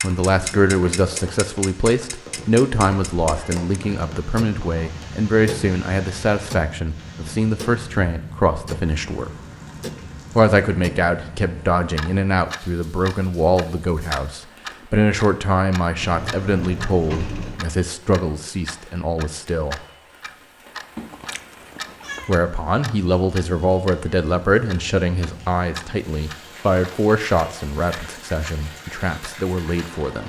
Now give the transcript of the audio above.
When the last girder was thus successfully placed, no time was lost in linking up the permanent way, and very soon I had the satisfaction of seeing the first train cross the finished work. Far as I could make out, he kept dodging in and out through the broken wall of the goat house, but in a short time my shots evidently told, as his struggles ceased and all was still. Whereupon he leveled his revolver at the dead leopard and, shutting his eyes tightly, fired 4 shots in rapid succession, the traps that were laid for them.